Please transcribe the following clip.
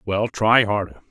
Well, try harder.